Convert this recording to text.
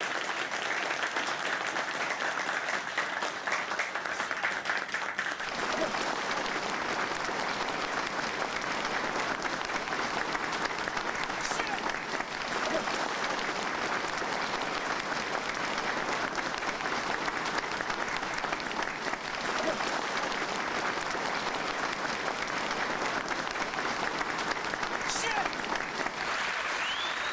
(no speech)